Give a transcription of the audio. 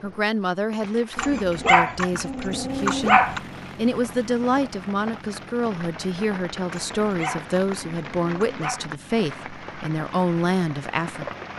Her grandmother had lived through those dark days of persecution, and it was the delight of Monica's girlhood to hear her tell the stories of those who had borne witness to the faith in their own land of Africa.